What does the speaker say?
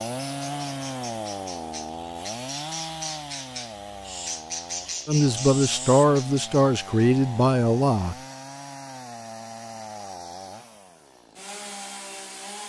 The sun is but a star of the stars created by Allah.